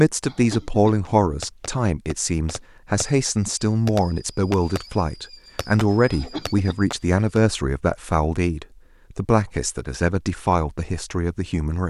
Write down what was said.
midst of these appalling horrors, time, it seems, has hastened still more in its bewildered flight, and already we have reached the anniversary of that foul deed, the blackest that has ever defiled the history of the human race.